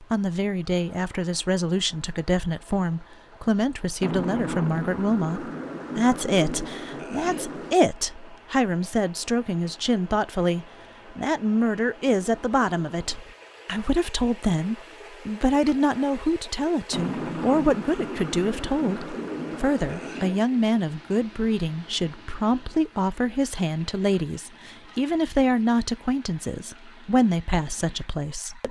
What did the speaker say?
On the very day after this resolution took a definite form, Clement received a letter from Margaret Wilmot. "That's it! That's it!" Hiram said, stroking his chin thoughtfully. "That murder is at the bottom of it." "I would have told then, but I did not know who to tell it to, or what good it could do if told." Further, a young man of good breeding should promptly offer his hand to ladies, even if they are not acquaintances, when they pass such a place.